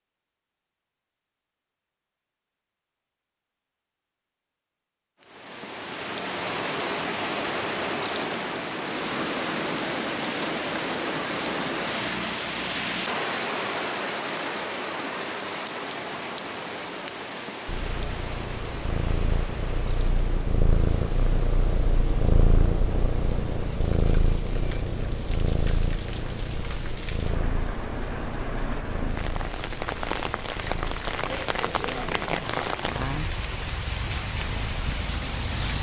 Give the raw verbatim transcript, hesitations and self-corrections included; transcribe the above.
Ah,